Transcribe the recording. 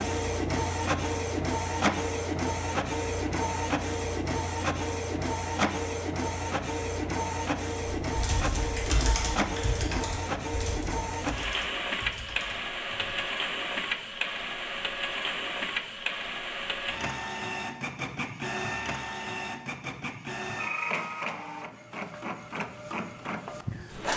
(no speech)